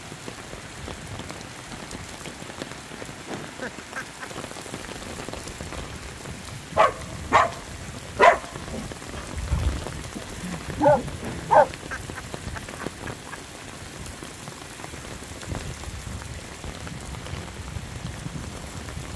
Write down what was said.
(no speech)